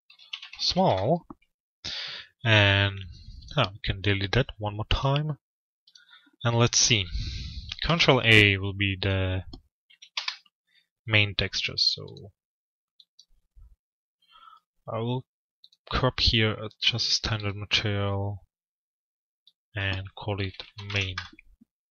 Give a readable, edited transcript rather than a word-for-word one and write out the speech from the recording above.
small. And we can delete that one more time. And let's see. Control A will be the main textures. So I will crop here just a standard material and call it main.